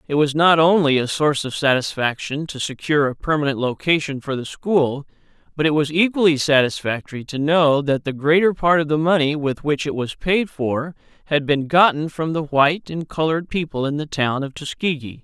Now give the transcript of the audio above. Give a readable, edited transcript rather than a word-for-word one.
It was not only a source of satisfaction to secure a permanent location for the school, but it was equally satisfactory to know that the greater part of the money with which it was paid for had been gotten from the white and colored people in the town of Tuskegee.